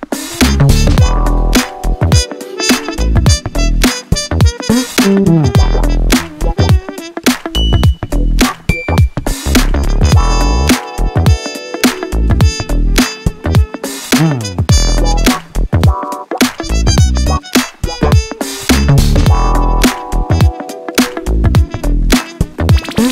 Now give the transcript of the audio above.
(no speech)